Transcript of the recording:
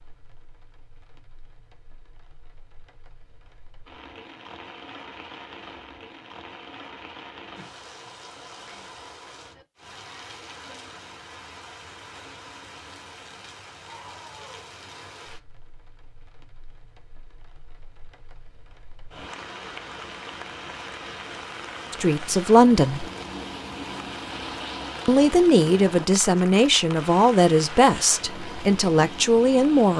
Streets of London. Only the need of a dissemination of all that is best, intellectually and morally,